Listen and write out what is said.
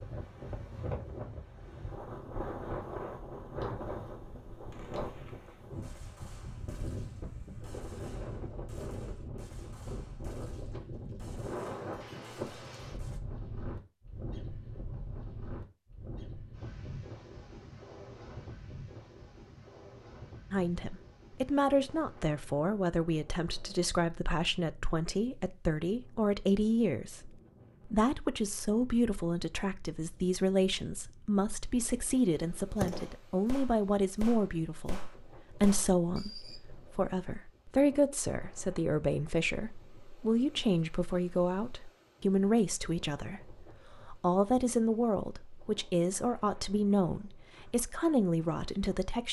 Behind him. It matters not, therefore, whether we attempt to describe the passion at 20, at 30, or at 80 years. That which is so beautiful and attractive as these relations must be succeeded and supplanted only by what is more beautiful, and so on, forever. "Very good, sir," said the urbane fisher. "Will you change before you go out? Human race to each other. All that is in the world, which is or ought to be known, is cunningly wrought into the texture